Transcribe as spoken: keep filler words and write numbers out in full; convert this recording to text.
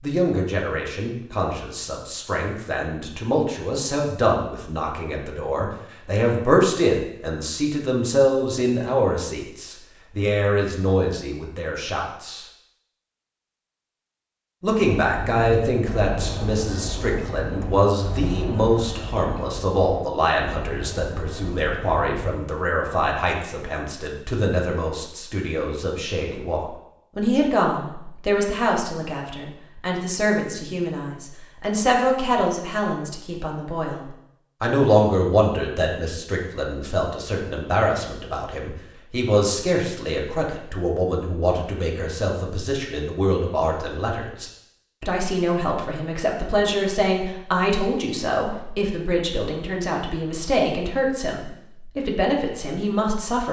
The younger generation, conscious of strength and tumultuous, have done with knocking at the door. They have burst in and seated themselves in our seats. The air is noisy with their shouts. Looking back, I think that Missus Strickland was the most harmless of all the lion hunters that pursue their quarry from the rarefied heights of Hampstead to the nethermost studios of Cheyne Walk. When he had gone, there was the house to look after, and the servants to humanize, and several kettles of Helen's to keep on the boil. I no longer wondered that Miss Strickland felt a certain embarrassment about him. He was scarcely a credit to a woman who wanted to make herself a position in the world of art and letters. But I see no help for him except the pleasure of saying, "I told you so," if the bridge building turns out to be a mistake and hurts him. If it benefits him, he must suffer